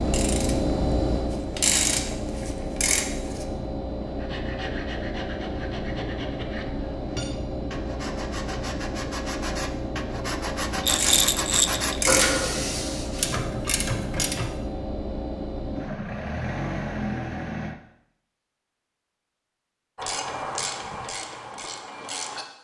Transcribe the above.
(no speech)